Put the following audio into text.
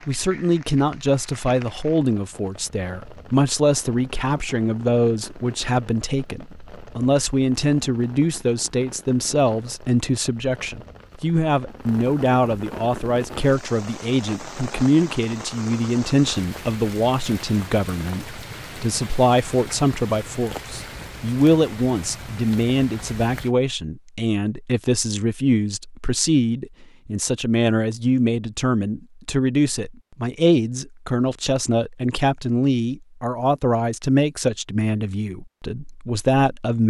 We certainly cannot justify the holding of forts there, much less the recapturing of those which have been taken, unless we intend to reduce those states themselves into subjection. You have no doubt of the authorized character of the agent who communicated to you the intention of the Washington government to supply Fort Sumter by force. You will at once demand its evacuation, and, if this is refused, proceed, in such a manner as you may determine, to reduce it. My aides, Colonel Chestnut and Captain Lee, are authorized to make such demand of you. Was that of